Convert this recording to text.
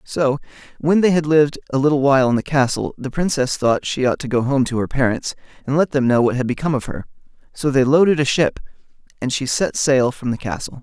So, when they had lived a little while in the castle, the princess thought she ought to go home to her parents and let them know what had become of her. So they loaded a ship, and she set sail from the castle.